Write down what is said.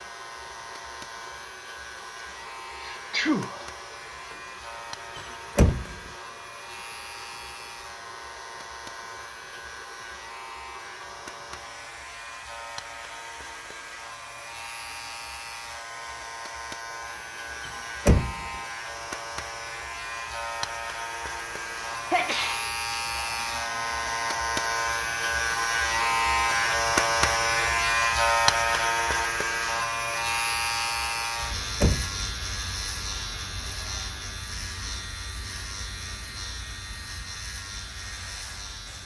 Phew.